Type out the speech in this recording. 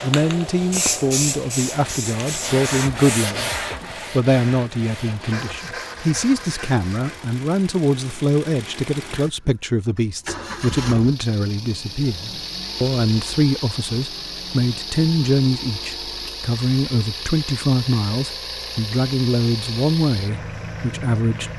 The men teams formed of the afterguard brought in Goodlow, but they are not yet in condition. He seized his camera and ran towards the floe edge to get a close picture of the beasts, which had momentarily disappeared. 4 and 3 officers made 10 journeys each, covering over 25 miles and dragging loads one way, which averaged